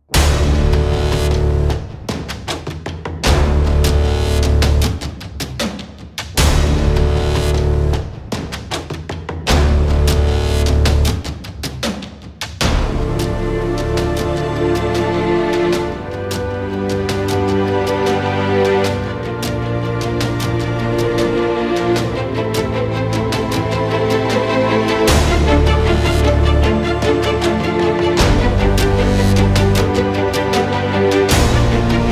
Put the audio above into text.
(no speech)